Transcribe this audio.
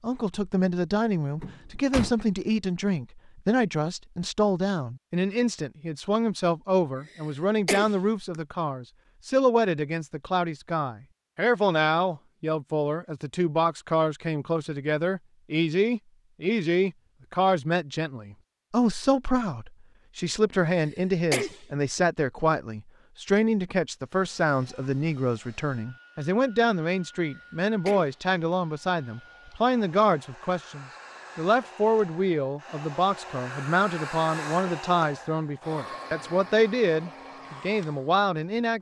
Uncle took them into the dining room to give them something to eat and drink. Then I dressed and stole down. In an instant, he had swung himself over and was running down the roofs of the cars, silhouetted against the cloudy sky. "Careful now," yelled Fuller as the two boxcars came closer together. "Easy, easy." The cars met gently. I was so proud. She slipped her hand into his, and they sat there quietly, straining to catch the first sounds of the Negroes returning. As they went down the main street, men and boys tagged along beside them, plying the guards with questions. The left forward wheel of the boxcar had mounted upon one of the ties thrown before it. That's what they did. It gave them a wild and inaccurate